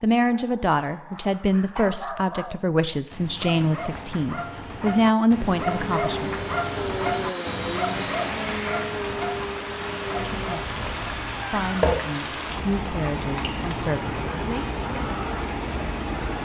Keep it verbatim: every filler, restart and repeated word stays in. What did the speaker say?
The marriage of a daughter, which had been the first object of her wishes since Jane was sixteen, was now on the point of accomplishment. Fine residence, new carriages, and servants.